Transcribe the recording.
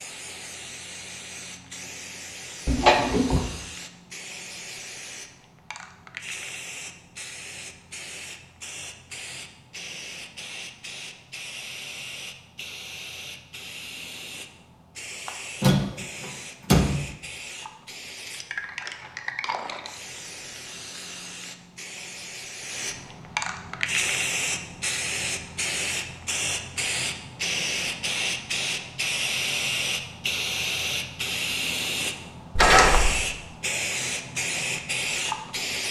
(no speech)